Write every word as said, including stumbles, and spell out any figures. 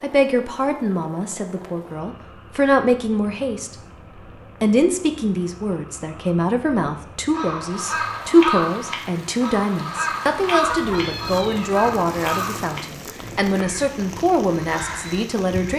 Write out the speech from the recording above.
"I beg your pardon, Mamma," said the poor girl, "for not making more haste." And in speaking these words, there came out of her mouth two roses, two pearls, and two diamonds. Nothing else to do but go and draw water out of the fountain. And when a certain poor woman asks thee to let her drink